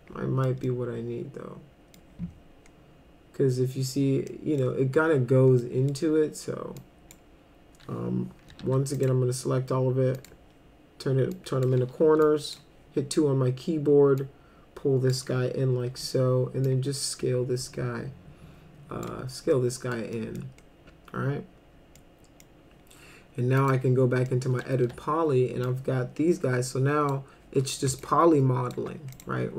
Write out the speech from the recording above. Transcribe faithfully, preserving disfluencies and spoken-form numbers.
It might be what I need though. Because if you see, you know, it kind of goes into it. So um, once again, I'm going to select all of it, turn it, turn them into corners, hit two on my keyboard, pull this guy in like so, and then just scale this guy, uh, scale this guy in. All right. And now I can go back into my edit poly, and I've got these guys. So now it's just poly modeling, right?